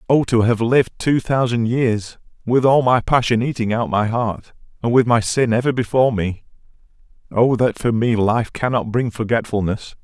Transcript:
Oh, to have lived 2,000 years, with all my passion eating out my heart, and with my sin ever before me! Oh, that for me life cannot bring forgetfulness,